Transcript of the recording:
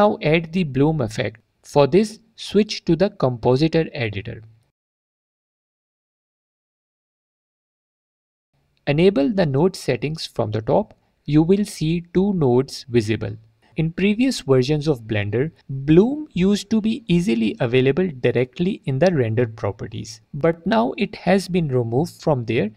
Now add the bloom effect. For this, switch to the compositor editor. Enable the node settings from the top. You will see 2 nodes visible. In previous versions of Blender, bloom used to be easily available directly in the render properties, but now it has been removed from there